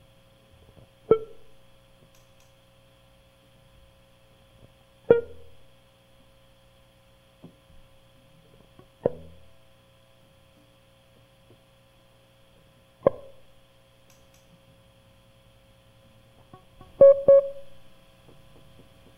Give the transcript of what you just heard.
(no speech)